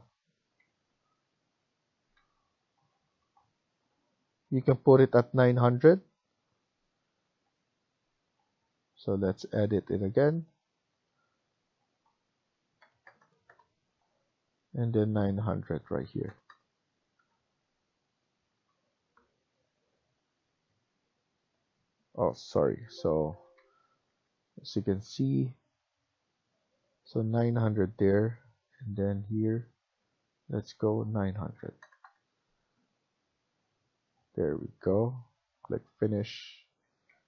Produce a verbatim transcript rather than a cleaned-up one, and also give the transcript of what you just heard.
You can put it at nine hundred. So let's edit it again. And then nine hundred right here. Oh, sorry. So as you can see, so nine hundred there, and then here, let's go nine hundred. There we go. Click finish.